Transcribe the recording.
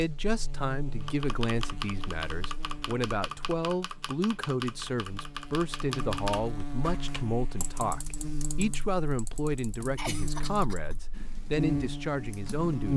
I had just time to give a glance at these matters when about 12 blue-coated servants burst into the hall with much tumult and talk, each rather employed in directing his comrades than in discharging his own duties.